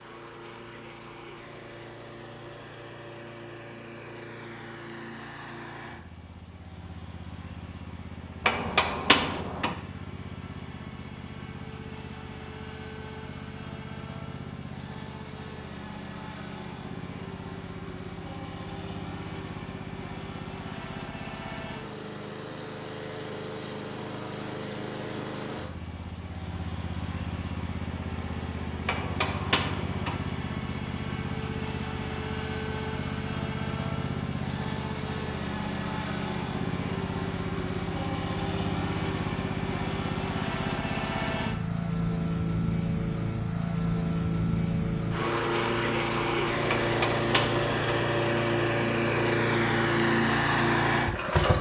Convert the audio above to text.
(no speech)